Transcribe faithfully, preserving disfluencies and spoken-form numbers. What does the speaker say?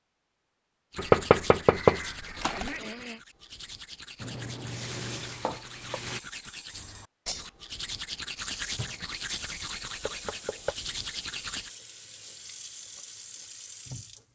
(no speech)